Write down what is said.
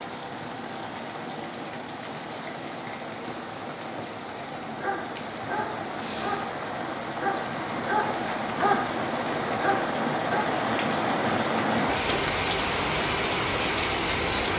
(no speech)